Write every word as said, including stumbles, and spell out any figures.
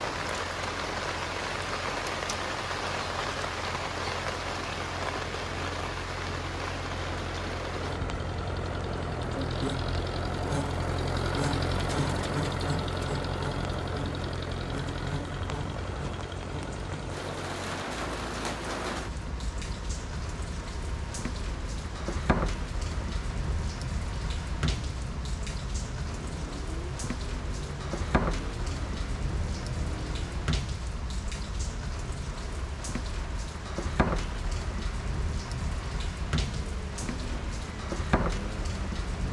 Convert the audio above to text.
(no speech)